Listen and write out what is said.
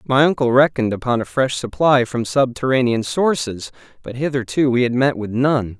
My uncle reckoned upon a fresh supply from subterranean sources, but hitherto we had met with none.